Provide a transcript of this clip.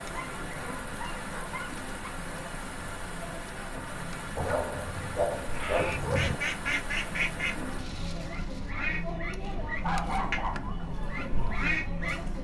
(no speech)